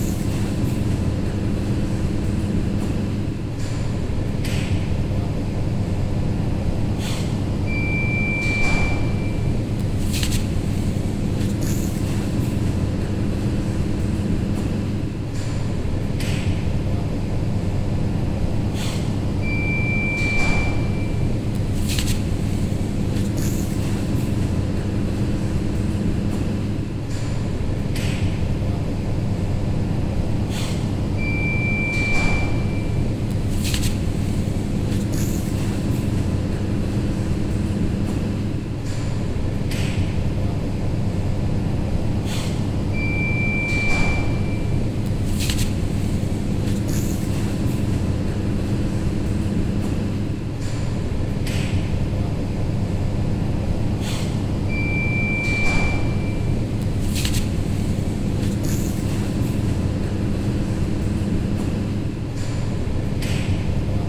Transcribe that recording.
(no speech)